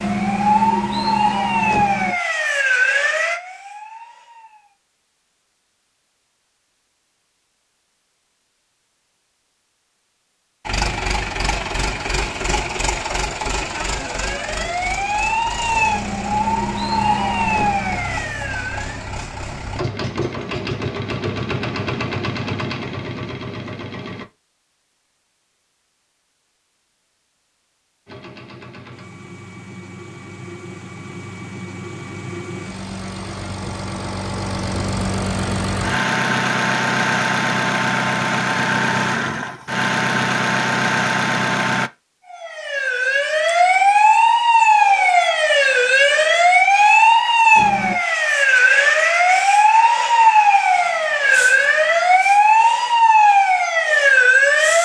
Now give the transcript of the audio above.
(no speech)